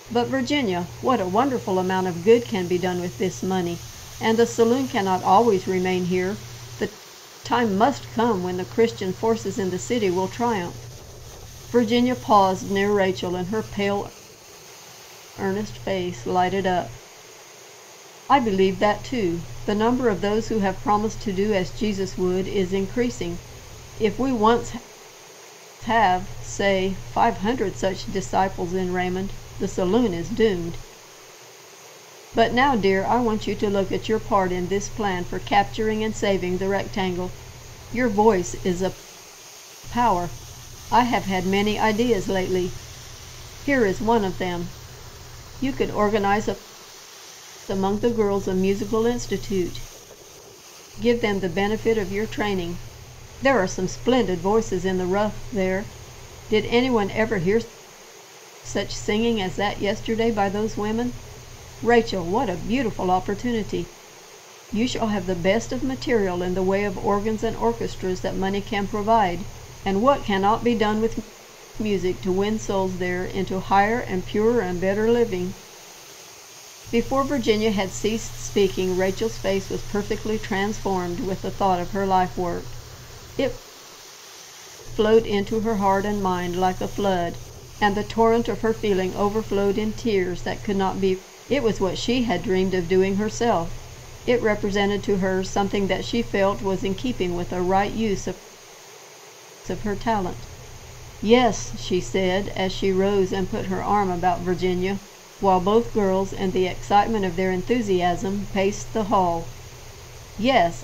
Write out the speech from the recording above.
But Virginia, what a wonderful amount of good can be done with this money. And the saloon cannot always remain here. The time must come when the Christian forces in the city will triumph. Virginia paused near Rachel, and her pale, earnest face lighted up. I believe that too. The number of those who have promised to do as Jesus would is increasing. If we once have, say, 500 such disciples in Raymond, the saloon is doomed. But now, dear, I want you to look at your part in this plan for capturing and saving the rectangle. Your voice is a power. I have had many ideas lately. Here is one of them. You could organize among the girls a musical institute. Give them the benefit of your training. There are some splendid voices in the rough there. Did anyone ever hear such singing as that yesterday by those women? Rachel, what a beautiful opportunity. You shall have the best of material in the way of organs and orchestras that money can provide. And what cannot be done with music to win souls there into higher and purer and better living? Before Virginia had ceased speaking, Rachel's face was perfectly transformed with the thought of her life work. It flowed into her heart and mind like a flood, and the torrent of her feeling overflowed in tears that could not be. It was what she had dreamed of doing herself. It represented to her something that she felt was in keeping with a right use of her talent. Yes, she said, as she rose and put her arm about Virginia, while both girls, in the excitement of their enthusiasm, paced the hall. Yes,